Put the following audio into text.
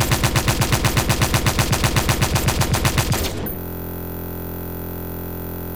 (no speech)